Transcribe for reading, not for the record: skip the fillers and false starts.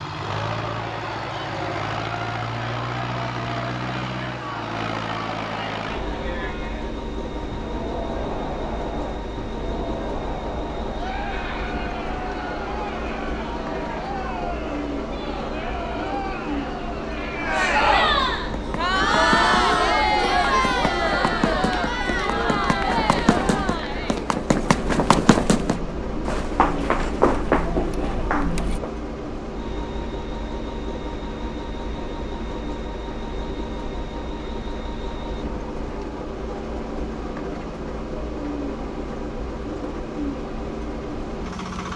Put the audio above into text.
(no speech)